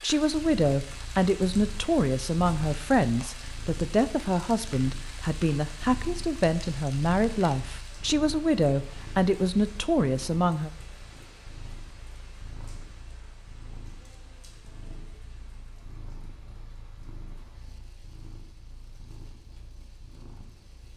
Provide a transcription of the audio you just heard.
She was a widow, and it was notorious among her friends that the death of her husband had been the happiest event in her married life. She was a widow, and it was notorious among her.